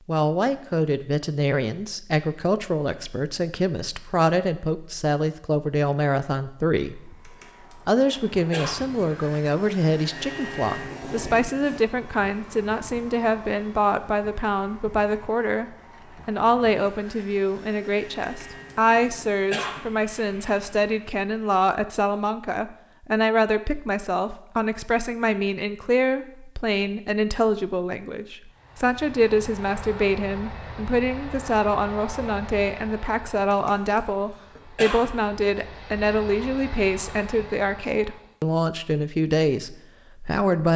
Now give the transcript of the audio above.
While white-coated veterinarians, agricultural experts, and chemists prodded and poked Sally's Cloverdale Marathon 3, others were giving a similar going-over to Hetty's chicken flock. The spices of different kinds did not seem to have been bought by the pound but by the quarter, and all lay open to view in a great chest. I, sirs, for my sins have studied canon law at Salamanca, and I rather pique myself on expressing my mean in clear, plain, and intelligible language. Sancho did as his master bade him, and putting the saddle on Rocinante and the pack-saddle on Dapple, they both mounted, and at a leisurely pace entered the arcade. Launched in a few days, powered by